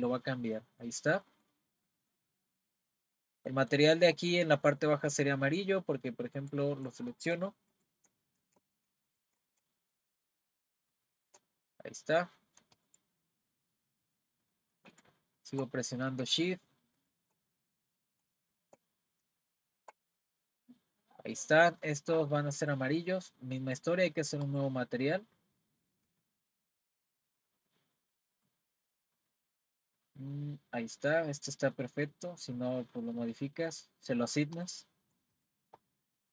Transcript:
lo va a cambiar. Ahí está. El material de aquí en la parte baja sería amarillo porque, por ejemplo, lo selecciono. Ahí está. Sigo presionando Shift. Ahí están. Estos van a ser amarillos. Misma historia, hay que hacer un nuevo material. Ahí está. Este está perfecto. Si no, pues lo modificas. Se lo asignas.